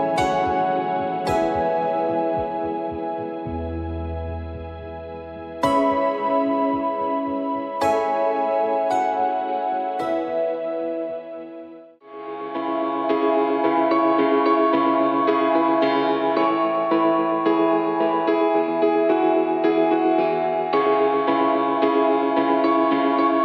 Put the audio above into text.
(no speech)